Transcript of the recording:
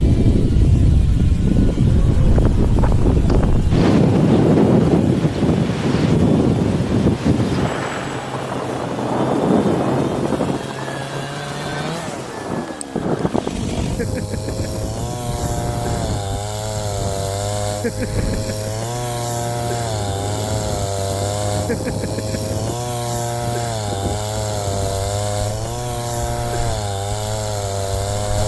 (no speech)